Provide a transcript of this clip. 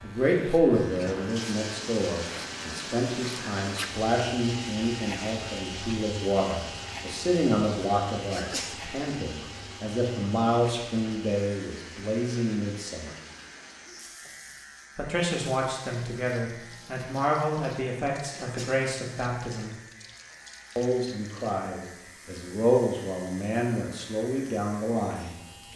The great polar bear lives next door and spent his time splashing in and out of a pool of water, or sitting on a block of ice, panting as if the mild spring day was blazing midsummer. Patricius watched them together and marveled at the effects of the grace of baptism. Rose and cried as he rose while the man went slowly down the line,